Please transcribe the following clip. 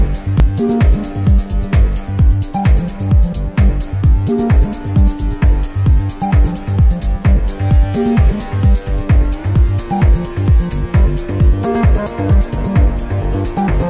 (no speech)